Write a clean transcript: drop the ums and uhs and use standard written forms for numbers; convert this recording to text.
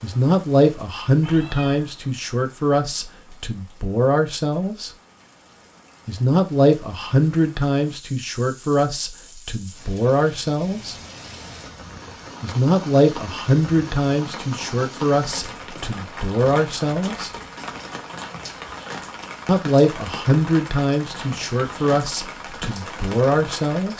Is not life 100 times too short for us to bore ourselves? Is not life 100 times too short for us to bore ourselves? Is not life 100 times too short for us to bore ourselves? Is not life 100 times too short for us to bore ourselves?